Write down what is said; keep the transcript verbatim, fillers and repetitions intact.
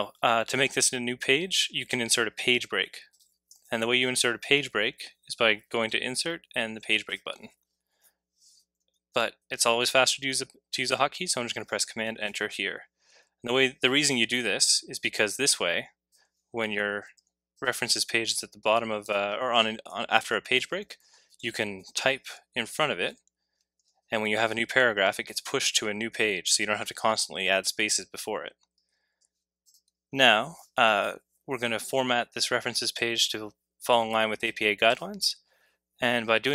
Uh, to make this a new page, you can insert a page break. And the way you insert a page break is by going to Insert and the Page Break button. But it's always faster to use a, to use a hotkey, so I'm just going to press Command Enter here. And the way the reason you do this is because this way, when your references page is at the bottom of uh, or on, an, on after a page break, you can type in front of it, and when you have a new paragraph, it gets pushed to a new page, so you don't have to constantly add spaces before it. Now, uh, we're going to format this references page to fall in line with A P A guidelines, and by doing